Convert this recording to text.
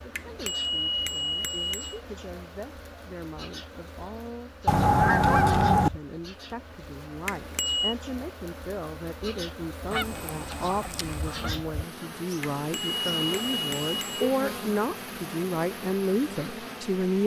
To divest their minds of all self-determination and respectable life, and to make them feel that it is in some sense optional with them whether to do right and earn the reward, or not to do right and lose it, to